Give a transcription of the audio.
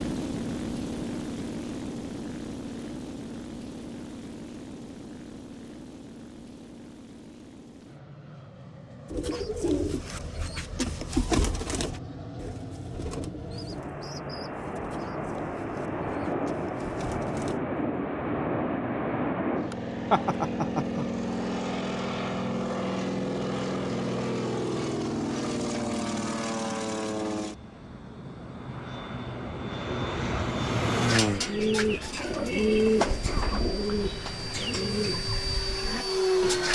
(no speech)